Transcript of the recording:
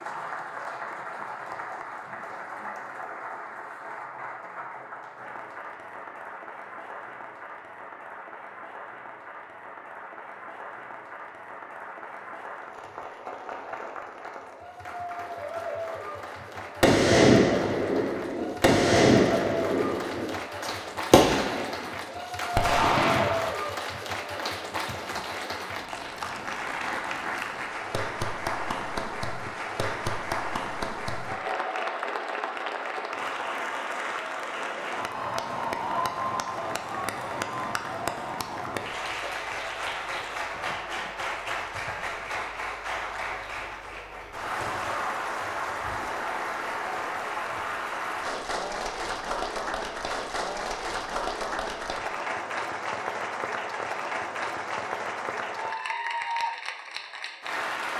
(no speech)